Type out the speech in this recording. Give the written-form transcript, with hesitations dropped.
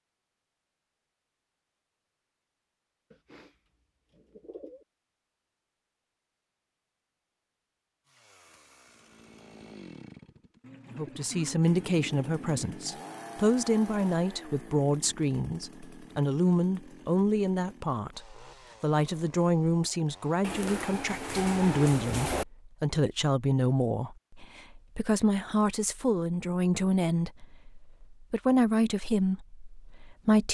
Hope to see some indication of her presence, closed in by night with broad screens, and illumined only in that part. The light of the drawing room seems gradually contracting and dwindling, until it shall be no more. Because my heart is full and drawing to an end. But when I write of him, my